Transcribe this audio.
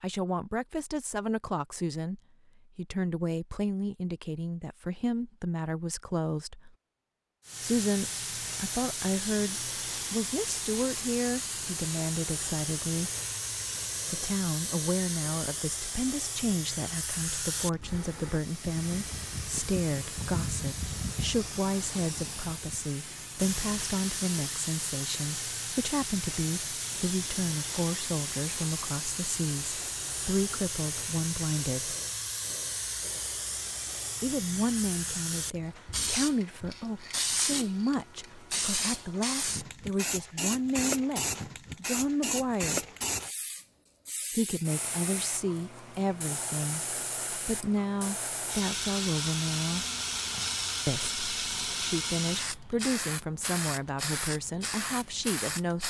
I shall want breakfast at 7 o'clock, Susan." He turned away, plainly indicating that for him the matter was closed. "Susan, I thought I heard... Was Miss Stewart here?" he demanded excitedly. The town, aware now of the stupendous change that had come to the fortunes of the Burton family, stared, gossiped, shook wise heads of prophecy, then passed on to the next sensation, which happened to be the return of 4 soldiers from across the seas, 3 crippled, 1 blinded. Even one man counted for, so much, for at the last there was just one man left, John McGuire. He could make others see everything, but now, that's all over now. This, she finished, producing from somewhere about her person a half sheet of notes